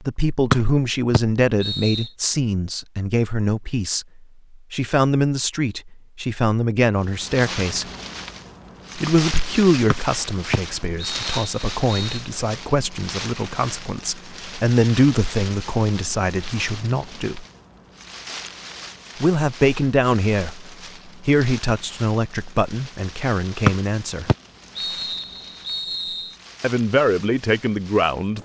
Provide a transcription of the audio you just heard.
The people to whom she was indebted made scenes and gave her no peace. She found them in the street. She found them again on her staircase. It was a peculiar custom of Shakespeare's to toss up a coin to decide questions of little consequence, and then do the thing the coin decided he should not do. "We'll have bacon down here." Here he touched an electric button, and Karen came in answer. "I've invariably taken the ground